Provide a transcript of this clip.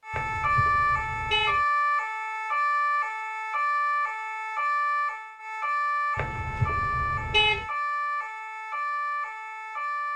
(no speech)